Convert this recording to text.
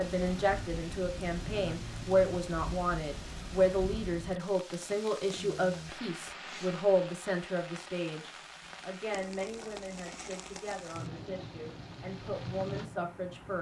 had been injected into a campaign where it was not wanted, where the leaders had hoped the single issue of peace would hold the center of the stage. Again, many women had stood together on this issue and put woman suffrage first.